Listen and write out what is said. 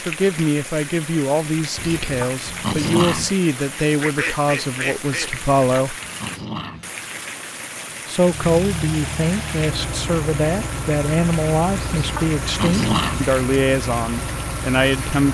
Forgive me if I give you all these details, but you will see that they were the cause of what was to follow. So, Cole, do you think, asked Servadac, that animal life must be extinct? Our liaison, and I had come